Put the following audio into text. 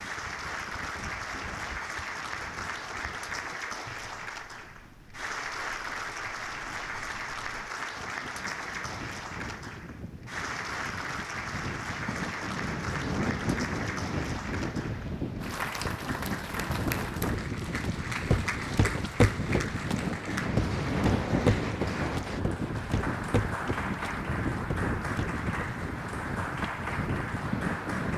(no speech)